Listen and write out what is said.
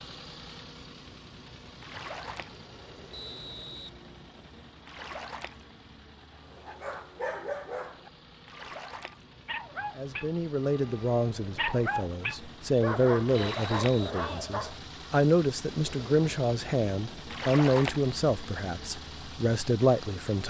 As Benny related the wrongs of his playfellows, saying very little of his own grievances, I noticed that Mr. Grimshaw's hand, unknown to himself perhaps, rested lightly from